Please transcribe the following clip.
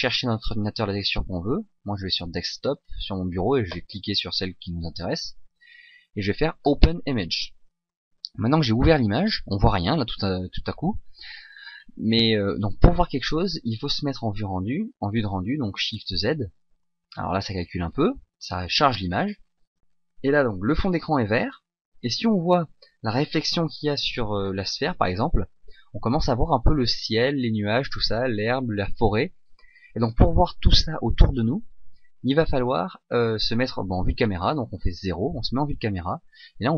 chercher notre ordinateur la texture qu'on veut. Moi je vais sur Desktop, sur mon bureau, et je vais cliquer sur celle qui nous intéresse. Et je vais faire Open Image. Maintenant que j'ai ouvert l'image, on voit rien là tout à coup. Mais donc pour voir quelque chose, il faut se mettre en vue de rendu, donc Shift Z. Alors là ça calcule un peu, ça charge l'image. Et là donc le fond d'écran est vert. Et si on voit la réflexion qu'il y a sur la sphère par exemple, on commence à voir un peu le ciel, les nuages, tout ça, l'herbe, la forêt. Et donc pour voir tout ça autour de nous, il va falloir se mettre en vue de caméra. Donc on fait 0, on se met en vue de caméra. Et là